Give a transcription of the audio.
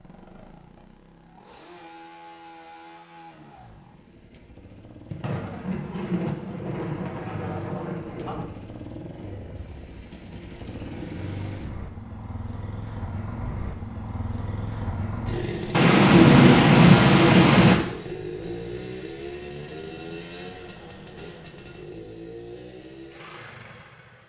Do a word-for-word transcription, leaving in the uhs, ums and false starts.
(no speech)